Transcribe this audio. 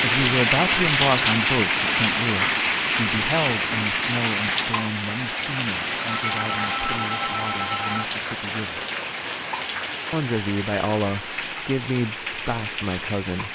As we were about to embark on boat for St. Louis, we beheld in the snow and storm many steamers anchored out in the pitiless waters of the Mississippi River. "I conjure thee, by Allah, give me back my cousin!"